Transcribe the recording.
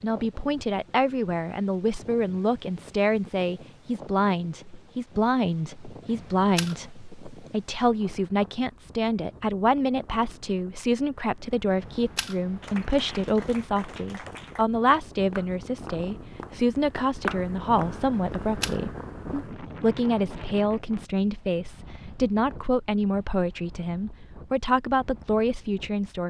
and I'll be pointed at everywhere, and they'll whisper and look and stare and say, "He's blind. He's blind. He's blind." I tell you, Susan, I can't stand it. At 2:01, Susan crept to the door of Keith's room and pushed it open softly. On the last day of the nurse's stay, Susan accosted her in the hall somewhat abruptly. Looking at his pale, constrained face, did not quote any more poetry to him, or talk about the glorious future in store